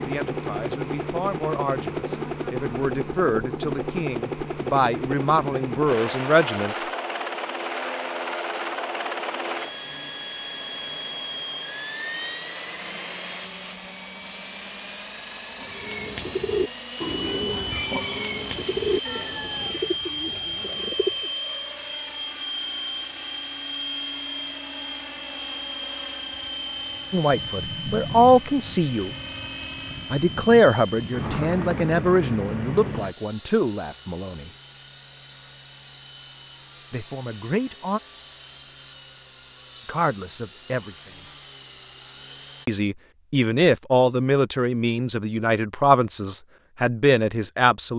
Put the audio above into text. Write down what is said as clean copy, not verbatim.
The enterprise would be far more arduous if it were deferred till the King, by remodelling boroughs and regiments, Whitefoot, where all can see you. I declare, Hubbard, you're tanned like an aboriginal, and you look like one too, laughed Maloney. They form a great army, regardless of everything. Easy, even if all the military means of the United Provinces had been at his absolute